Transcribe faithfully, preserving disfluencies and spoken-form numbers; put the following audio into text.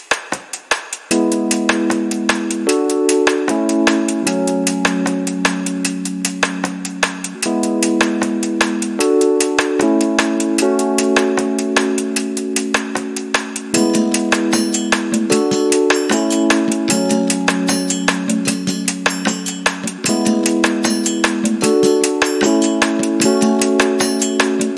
(no speech)